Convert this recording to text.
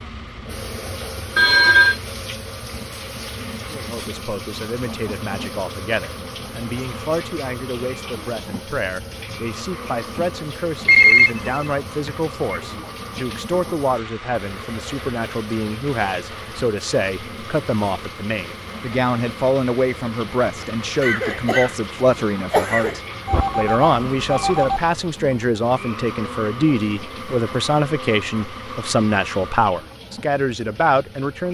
Hocus Pocus have imitated magic altogether, and being far too angry to waste their breath in prayer, they seek by threats and curses, or even downright physical force, to extort the waters of heaven from the supernatural being who has, so to say, cut them off at the main. The gown had fallen away from her breast and showed the convulsive fluttering of her heart. Later on, we shall see that a passing stranger is often taken for a deity or the personification of some natural power, scatters it about, and returns